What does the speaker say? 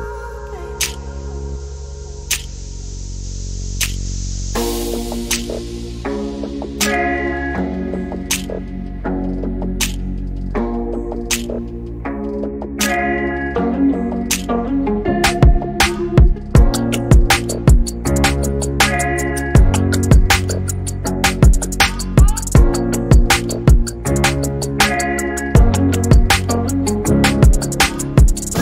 (no speech)